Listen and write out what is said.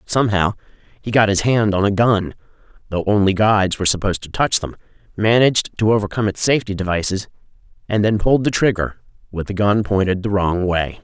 Somehow, he got his hand on a gun, though only guides were supposed to touch them, managed to overcome its safety devices, and then pulled the trigger with the gun pointed the wrong way.